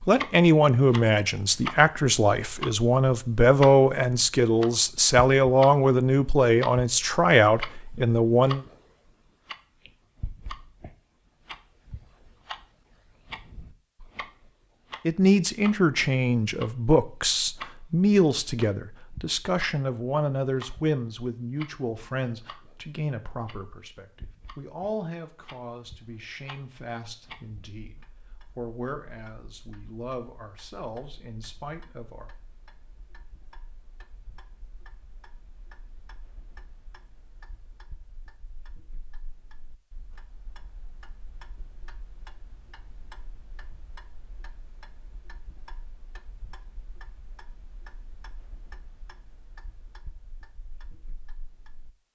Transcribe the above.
Let anyone who imagines the actor's life is one of Bevo and Skittles sally along with a new play on its tryout in the one... It needs interchange of books, meals together, discussion of one another's whims with mutual friends to gain a proper perspective. We all have cause to be shamefast indeed, for whereas we love ourselves in spite of our